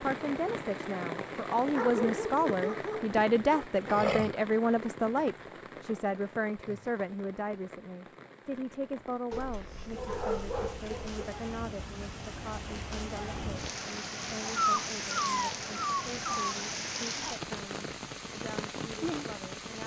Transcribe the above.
Parthenogenesis now. For all he was no scholar, he died a death that God grant every one of us the like, she said, referring to a servant who had died recently. Did he take his bottle well? Mrs. Flanders whispered, and Rebecca nodded as the cot returned on the floor, and Mrs. Flanders bent over and looked from tip to Katy, the pink set diamond, the brown Swedish flutter, and now